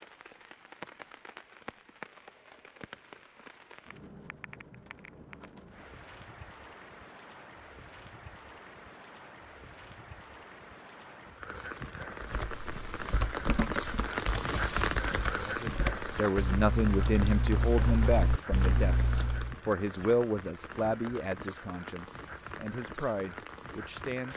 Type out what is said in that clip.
There was nothing within him to hold him back from the depths, for his will was as flabby as his conscience, and his pride, which stands